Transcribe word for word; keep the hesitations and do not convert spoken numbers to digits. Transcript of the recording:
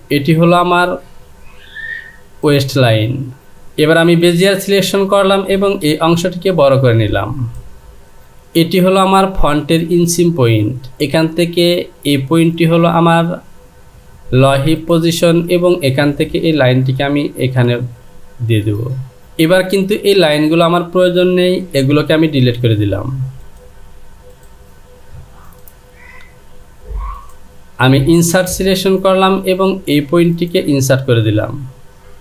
এটি হলো আমার ওয়েস্ট লাইন। এবার আমি বেজিয়ার সিলেকশন করলাম এবং এই অংশটিকে বড় করে নিলাম। এটি হলো আমার ফন্টের ইনসিম পয়েন্ট। এখান থেকে এই পয়েন্টটি হলো আমার ল হিপ পজিশন এবং এখান থেকে এই লাইনটিকে আমি এখানে দিয়ে দেব। এবার কিন্তু এই লাইনগুলো আমার প্রয়োজন নেই, এগুলোকে আমি ডিলিট করে দিলাম। আমি ইনসার্ট সিলেকশন করলাম এবং এই পয়েন্টটিকে ইনসার্ট করে দিলাম।